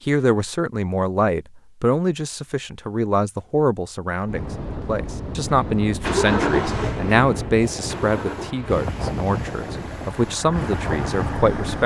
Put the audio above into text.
Here there was certainly more light, but only just sufficient to realize the horrible surroundings of the place. It's just not been used for centuries, and now its base is spread with tea gardens and orchards, of which some of the trees are of quite respectable